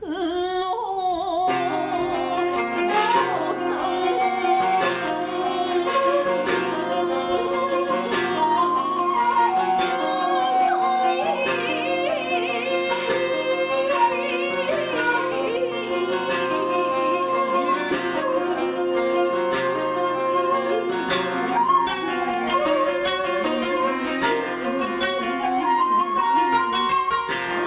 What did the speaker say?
(no speech)